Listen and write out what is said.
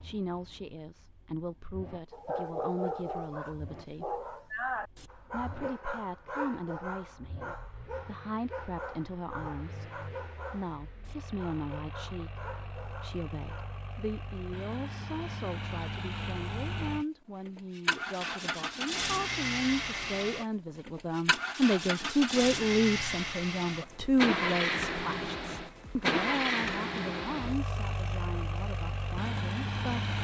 She knows she is, and will prove it if you will only give her a little liberty. My pretty pet, come and embrace me." The hind crept into her arms. "No, kiss me on my right cheek." She obeyed. The eels also tried to be friendly, and when he got to the bottom, asked him to stay and visit with them. And they gave 2 great leaps and came down with 2 great splashes. "Glad I have to belong," said the giant water bug quietly, "but